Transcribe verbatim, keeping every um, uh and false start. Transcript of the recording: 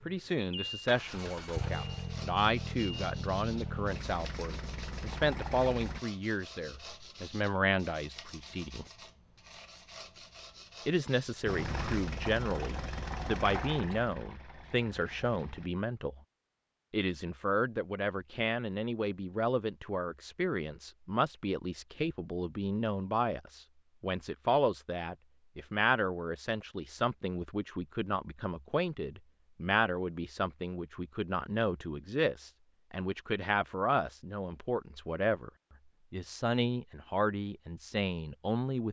Pretty soon, the Secession War broke out, and I, too, got drawn in the current southward, and spent the following three years there, as memorandized preceding. It is necessary to prove generally that by being known, things are shown to be mental. It is inferred that whatever can in any way be relevant to our experience must be at least capable of being known by us, whence it follows that, if matter were essentially something with which we could not become acquainted, matter would be something which we could not know to exist, and which could have for us no importance whatever. Is sunny and hearty and sane only with